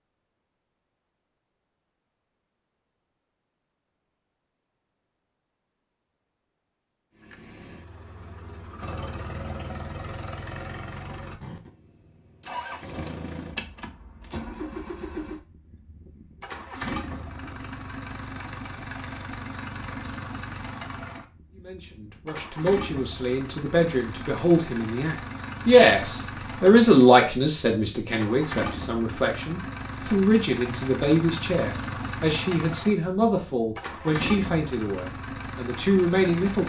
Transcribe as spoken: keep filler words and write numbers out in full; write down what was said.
Mentioned rushed tumultuously into the bedroom to behold him in the act. Yes, there is a likeness, said Mister Kennewigs after some reflection, falling rigid into the baby's chair, as she had seen her mother fall when she fainted away, and the two remaining little